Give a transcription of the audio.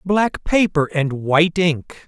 black paper and white ink.